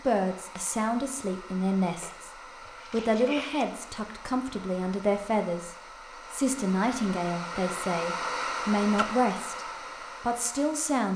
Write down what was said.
Birds are sound asleep in their nests, with their little heads tucked comfortably under their feathers. Sister Nightingale, they say, may not rest, but still sound